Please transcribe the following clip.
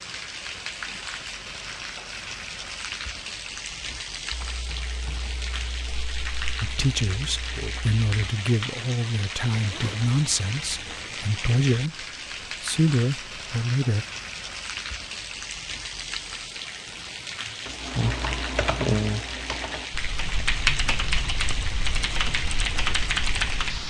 Teachers, in order to give all their time to nonsense and pleasure, sooner or later